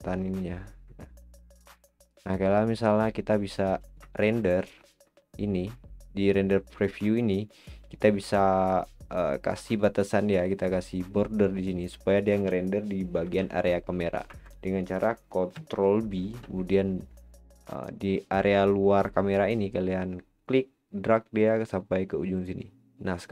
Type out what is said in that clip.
taninnya. Nah kalau misalnya kita bisa render ini di render preview ini, kita bisa kasih batasan dia, kita kasih border di sini supaya dia ngerender di bagian area kamera dengan cara Ctrl B. Kemudian di area luar kamera ini kalian klik drag dia sampai ke ujung sini. Nah